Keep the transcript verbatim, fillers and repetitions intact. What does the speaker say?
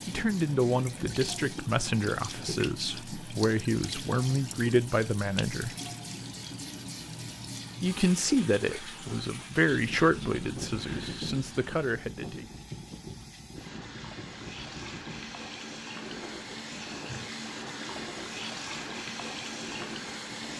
He turned into one of the district messenger offices, where he was warmly greeted by the manager. You can see that it was a very short-bladed scissors, since the cutter had to take.